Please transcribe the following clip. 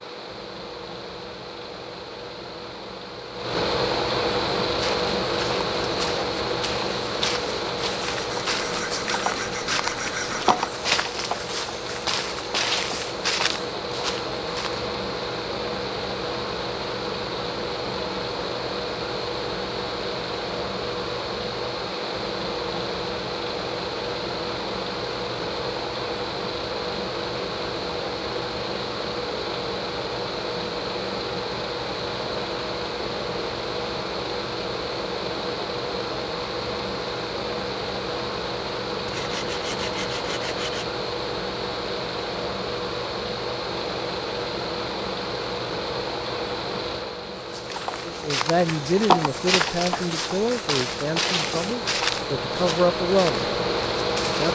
Is that he did it in the fit of attempting to kill her for his fancy trouble, or to cover up a wrong?